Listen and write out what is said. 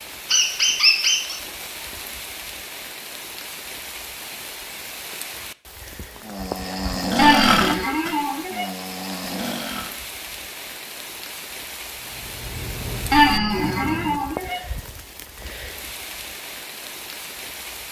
(no speech)